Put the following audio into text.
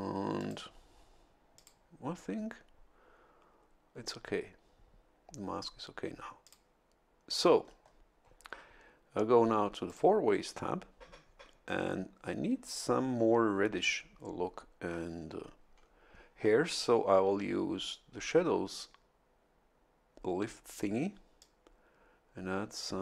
And I think it's okay. The mask is okay now. So I'll go now to the 4-Ways tab, and I need some more reddish look and hair, so I will use the shadows lift thingy and add some